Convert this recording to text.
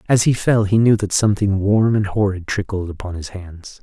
As he fell, he knew that something warm and horrid trickled upon his hands.